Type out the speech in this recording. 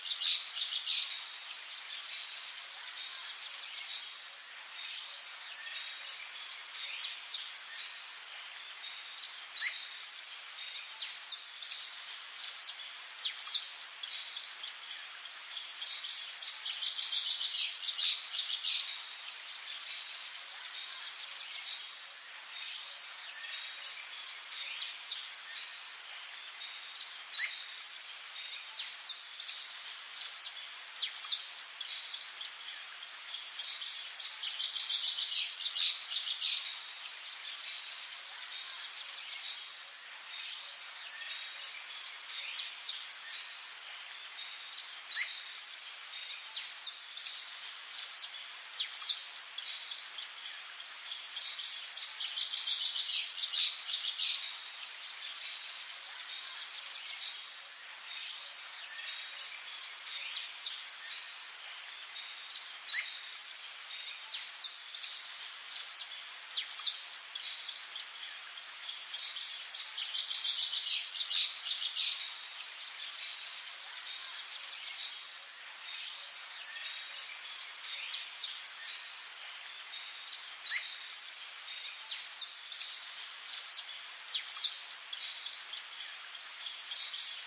(no speech)